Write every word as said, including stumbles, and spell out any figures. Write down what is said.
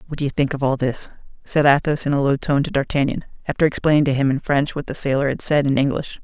"What do you think of all this?" said Athos in a low tone to D'Artagnan, after explaining to him in French what the sailor had said in English.